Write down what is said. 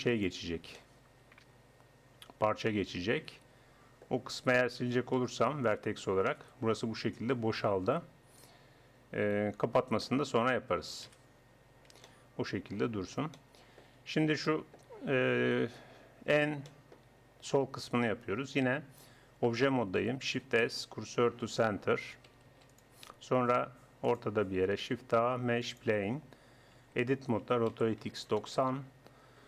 geçecek. Parça geçecek. O kısmı eğer silecek olursam vertex olarak burası bu şekilde boşaldı. Kapatmasını da sonra yaparız. O şekilde dursun. Şimdi şu en sol kısmını yapıyoruz. Yine obje moddayım. Shift S, Cursor to Center. Sonra ortada bir yere Shift A, Mesh Plane. Edit modda Rotate X 90.